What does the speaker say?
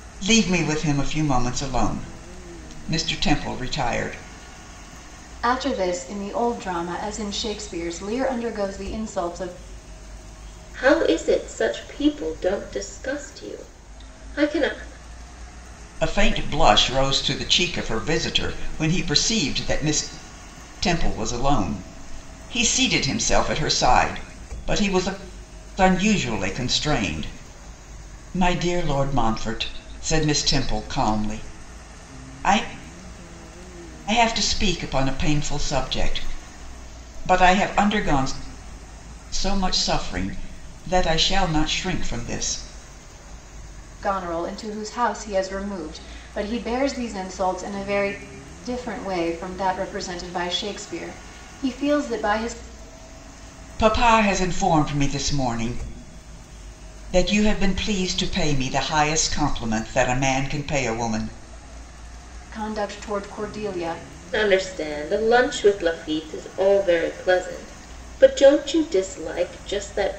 Leave me with him a few moments alone." Mr. Temple retired. After this, in the old drama, as in Shakespeare's, Lear undergoes the insults of, "How is it such people don't disgust you? I cannot." A faint blush rose to the cheek of her visitor when he perceived that Miss Temple was alone. He seated himself at her side, but he was unusually constrained. "My dear Lord Montfort," said Miss Temple calmly, I have to speak upon a painful subject, but I have undergone so much suffering that I shall not shrink from this." Goneril, into whose house he has removed, but he bears these insults in a very different way from that represented by Shakespeare. He feels that by his... "Papa has informed me this morning that you have been pleased to pay me the highest compliment that a man can pay a woman." Conduct toward Cordelia. "Understand, a lunch with Lafitte is all very pleasant, but don't you dislike just that